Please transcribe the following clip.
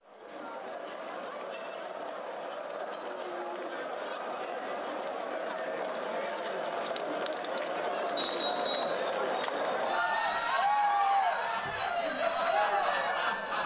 (no speech)